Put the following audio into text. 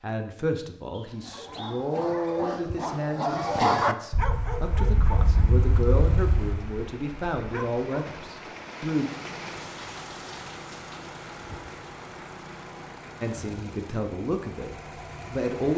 And first of all he strolled with his hands in his pockets up to the crossing where the girl and her broom were to be found in all weathers. And seeing he could tell the look of it, that old